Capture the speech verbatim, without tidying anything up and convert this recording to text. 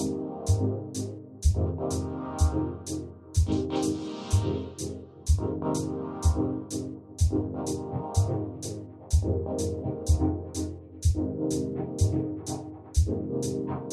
(no speech)